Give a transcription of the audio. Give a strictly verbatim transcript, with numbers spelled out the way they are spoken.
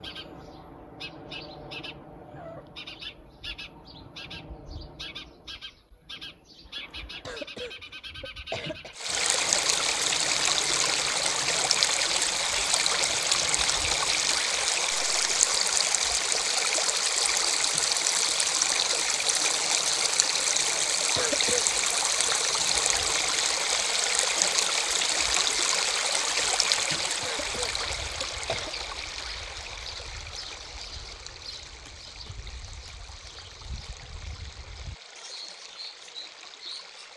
(no speech)